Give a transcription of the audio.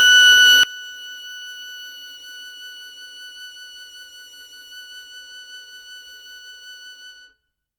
(no speech)